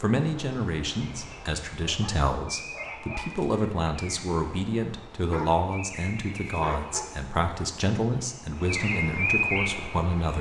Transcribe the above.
For many generations, as tradition tells, the people of Atlantis were obedient to the laws and to the gods, and practiced gentleness and wisdom in their intercourse with one another.